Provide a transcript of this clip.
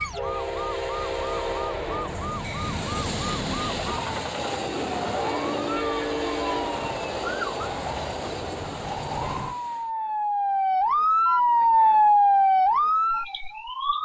(no speech)